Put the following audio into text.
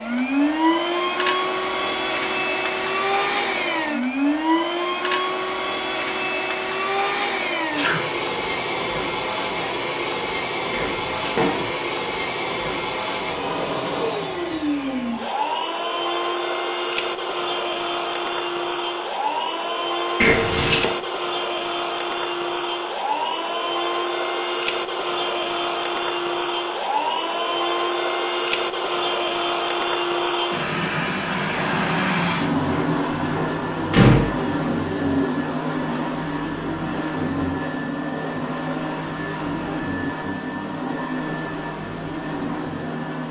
(no speech)